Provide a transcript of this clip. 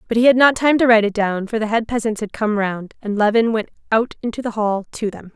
But he had not time to write it down, for the head peasants had come round, and Levin went out into the hall to them.